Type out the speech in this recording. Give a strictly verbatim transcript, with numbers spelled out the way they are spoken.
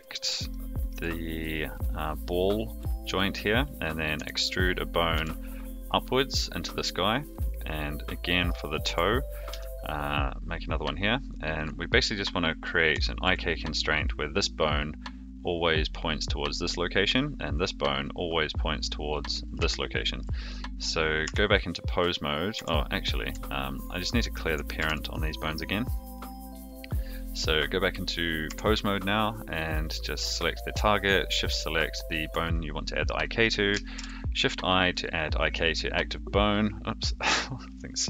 the uh, ball joint here and then extrude a bone upwards into the sky. And again for the toe, uh, make another one here. And we basically just want to create an I K constraint where this bone always points towards this location and this bone always points towards this location. So go back into pose mode. Oh, actually, um, I just need to clear the parent on these bones again. So go back into pose mode now and just select the target, shift select the bone you want to add the I K to, shift I to add I K to active bone. Oops, things